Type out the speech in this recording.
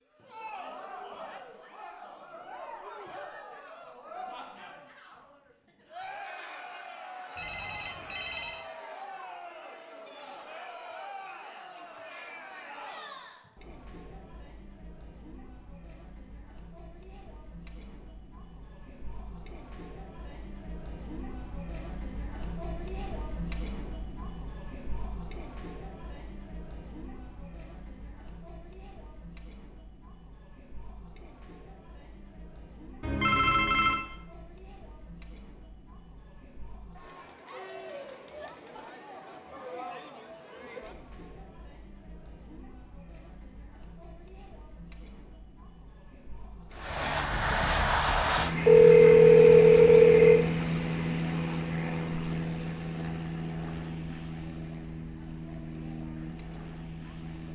(no speech)